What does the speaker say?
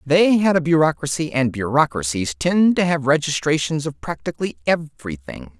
They had a bureaucracy, and bureaucracies tend to have registrations of practically everything.